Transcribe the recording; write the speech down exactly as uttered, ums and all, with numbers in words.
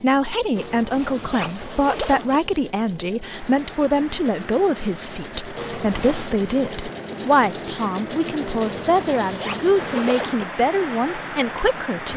Now Henny and Uncle Clem thought that Raggedy Andy meant for them to let go of his feet, and this they did. "Why, Tom, we can pull a feather out of the goose and make him a better one, and quicker, too!"